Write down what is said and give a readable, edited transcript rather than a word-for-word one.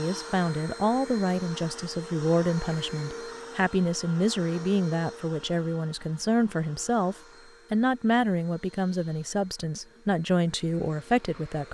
is founded all the right and justice of reward and punishment, happiness and misery being that for which everyone is concerned for himself, and not mattering what becomes of any substance not joined to or affected with that